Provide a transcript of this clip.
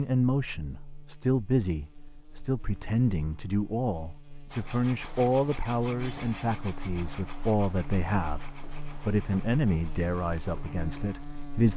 and motion, still busy, still pretending to do all, to furnish all the powers and faculties with all that they have. But if an enemy dare rise up against it, it is